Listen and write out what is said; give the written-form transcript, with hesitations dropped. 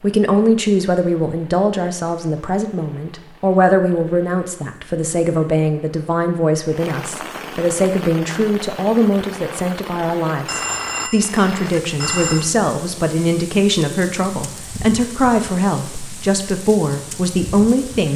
We can only choose whether we will indulge ourselves in the present moment, or whether we will renounce that for the sake of obeying the divine voice within us, for the sake of being true to all the motives that sanctify our lives. These contradictions were themselves but an indication of her trouble, and her cry for help, just before, was the only thing